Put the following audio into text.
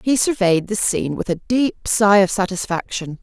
He surveyed the scene with a deep sigh of satisfaction.